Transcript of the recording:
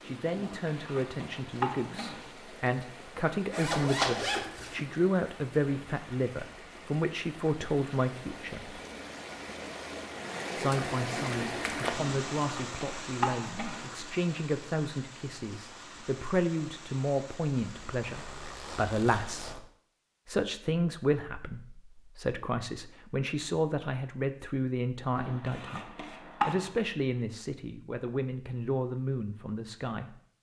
She then turned her attention to the goose, and, cutting open the breast, she drew out a very fat liver, from which she foretold my future. Side by side, upon the grassy plot we lay, exchanging 1,000 kisses, the prelude to more poignant pleasure. But alas! Such things will happen, said Chrysis, when she saw that I had read through the entire indictment, and especially in this city where the women can lure the moon from the sky.